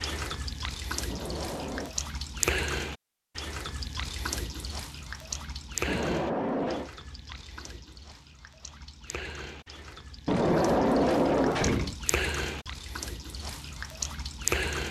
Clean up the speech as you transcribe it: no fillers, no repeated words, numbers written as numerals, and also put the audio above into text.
(no speech)